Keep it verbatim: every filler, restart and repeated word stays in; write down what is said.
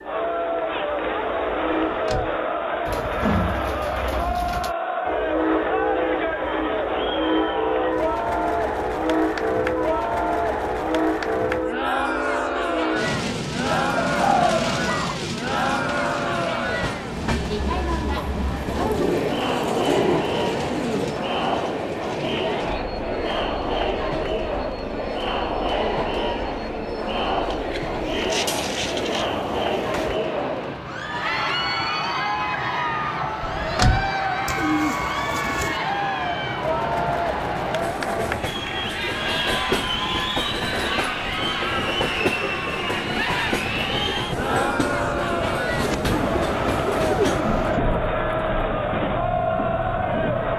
(no speech)